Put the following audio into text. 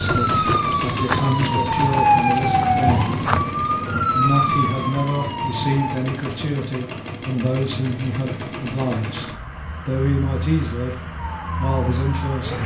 of the sons were pure from illicit gain, and that he had never received any gratuity from those whom he had obliged, though he might easily, while his influence